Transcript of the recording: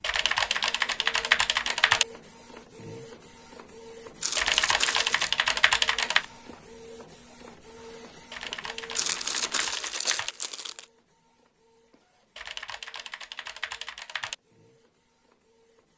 (no speech)